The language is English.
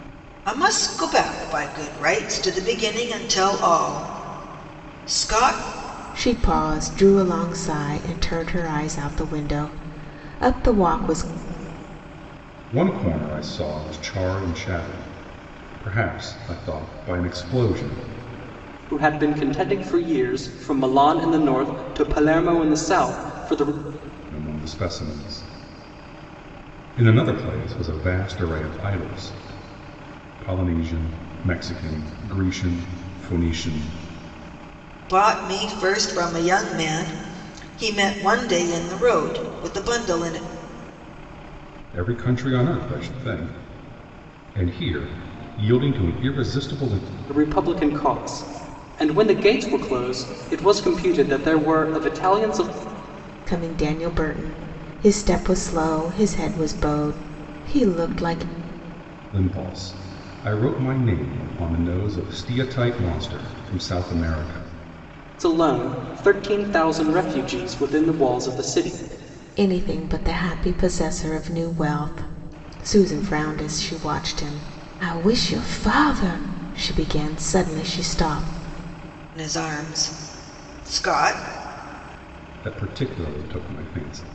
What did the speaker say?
I must go back by good rights to the beginning and tell all. Scott—" She paused, drew a long sigh, and turned her eyes out the window. Up the walk was... One corner I saw was charred and shattered. Perhaps, I thought, by an explosion. Who had been contending for years, from Milan in the north to Palermo in the south, for the... among the specimens. In another place was a vast array of idols. Polynesian, Mexican, Grecian, Phoenician. Bought me first from a young man he met one day in the road, with a bundle in it. Every country on earth, I should think. And here, yielding to an irresistible... the Republican cause. And when the gates were closed, it was computed that there were of Italians of... Coming Daniel Burton. His step was slow, his head was bowed. He looked like... Impulse. I wrote my name upon the nose of a steatite monster from South America. Alone, 13,000 refugees within the walls of the city. Anything but the happy possessor of new wealth. Susan frowned as she watched him. I wish your father... she began. Suddenly she stopped. In his arms. Scott? That particularly took my fancy.